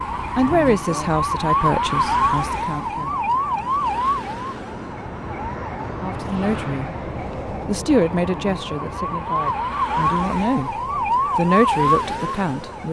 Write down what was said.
"And where is this house that I purchase?" asked the Count. "After the notary." The steward made a gesture that signified, "I do not know." The notary looked at the Count with